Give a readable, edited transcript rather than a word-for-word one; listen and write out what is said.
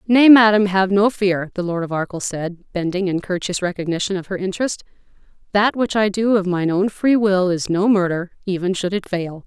"Nay, madam, have no fear," the Lord of Arkle said, bending in courteous recognition of her interest. "That which I do of mine own free will is no murder, even should it fail.